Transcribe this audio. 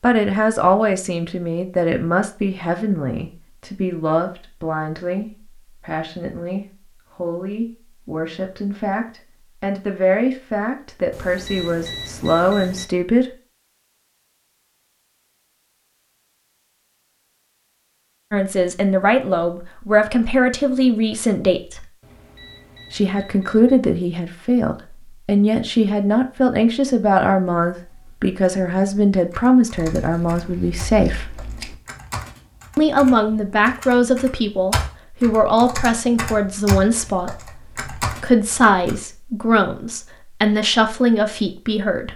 But it has always seemed to me that it must be heavenly to be loved blindly, passionately, wholly, worshipped in fact, and the very fact that Percy was slow and stupid occurrences in the right lobe were of comparatively recent date. She had concluded that he had failed, and yet she had not felt anxious about Armand because her husband had promised her that Armand would be safe. Only among the back rows of the people, who were all pressing towards the one spot, could sighs, groans, and the shuffling of feet be heard.